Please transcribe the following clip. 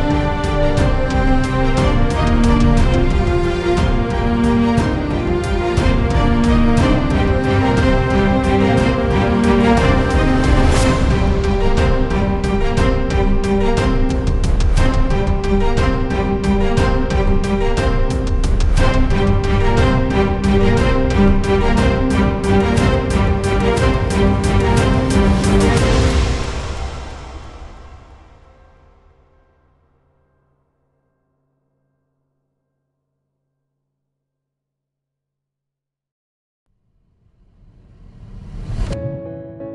(no speech)